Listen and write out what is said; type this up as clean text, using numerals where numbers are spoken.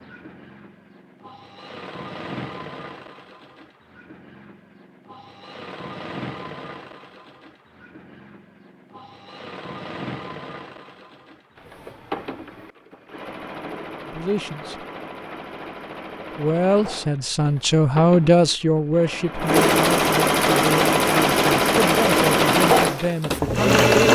Congratulations. Well, said Sancho, how does your worship